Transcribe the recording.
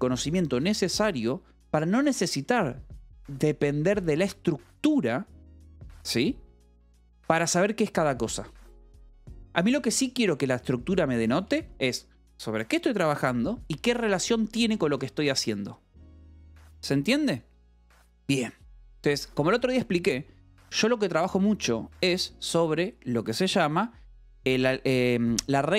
conocimiento necesario para no necesitar depender de la estructura, ¿sí?, para saber qué es cada cosa. A mí lo que sí quiero que la estructura me denote es sobre qué estoy trabajando y qué relación tiene con lo que estoy haciendo. ¿Se entiende? Bien. Entonces, como el otro día expliqué, yo lo que trabajo mucho es sobre lo que se llama la regla